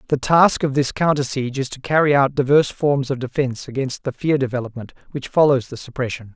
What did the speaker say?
The task of this counter-siege is to carry out diverse forms of defense against the fear development which follows the suppression.